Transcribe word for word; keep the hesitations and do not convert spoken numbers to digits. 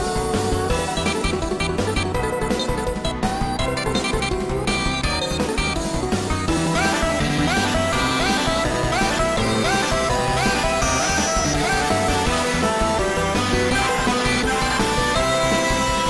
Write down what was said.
(no speech)